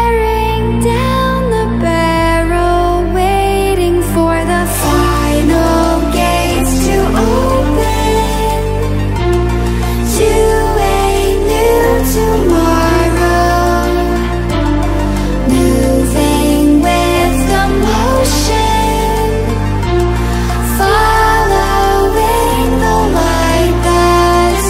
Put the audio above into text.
(no speech)